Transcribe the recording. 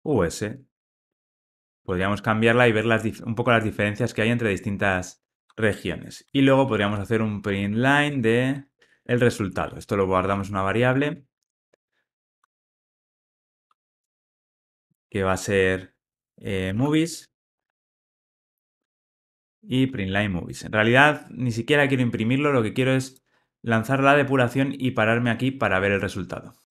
US. Podríamos cambiarla y ver un poco las diferencias que hay entre distintas regiones. Y luego podríamos hacer un print line de el resultado. Esto lo guardamos en una variable que va a ser movies y print line movies. En realidad ni siquiera quiero imprimirlo, lo que quiero es lanzar la depuración y pararme aquí para ver el resultado.